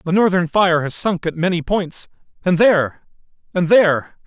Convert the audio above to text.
The northern fire has sunk at many points, and there,